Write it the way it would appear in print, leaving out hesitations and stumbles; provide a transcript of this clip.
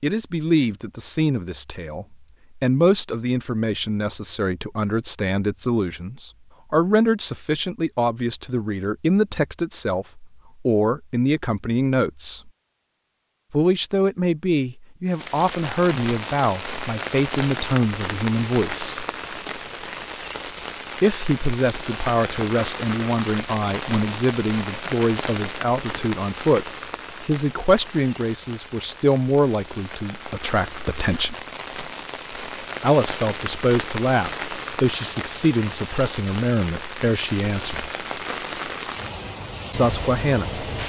It is believed that the scene of this tale, and most of the information necessary to understand its allusions, are rendered sufficiently obvious to the reader in the text itself or in the accompanying notes. Foolish though it may be, you have often heard me avow my faith in the tones of the human voice. If he possessed the power to arrest any wandering eye when exhibiting the glories of his altitude on foot, his equestrian graces were still more likely to attract attention. Alice felt disposed to laugh, though she succeeded in suppressing her merriment ere she answered. Susquehanna.